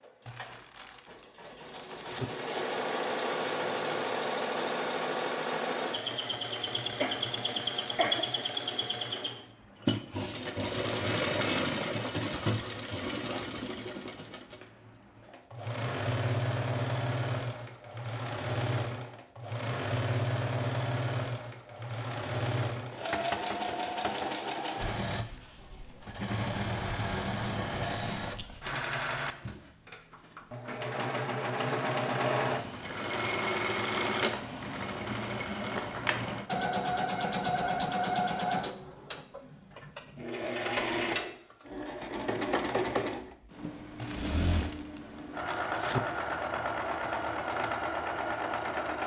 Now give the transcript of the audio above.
(no speech)